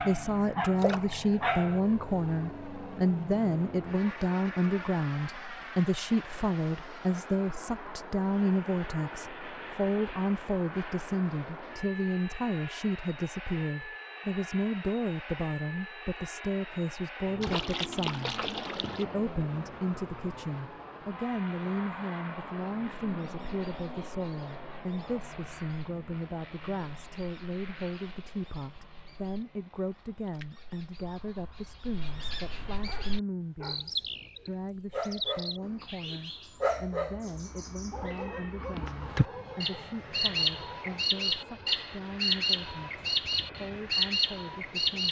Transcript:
They saw it drag the sheet by one corner, and then it went down underground, and the sheet followed, as though sucked down in a vortex. Fold on fold it descended, till the entire sheet had disappeared. There was no door at the bottom, but the staircase was boarded up at the side. It opened into the kitchen. Again the lean hand with long fingers appeared above the soil, and this was seen groping about the grass till it laid hold of the teapot. Then it groped again, and gathered up the spoons that flashed in the moonbeams, dragged the sheet by one corner, and then it went down underground, and the sheet followed, as though sucked down in a vortex. Fold on fold it descended,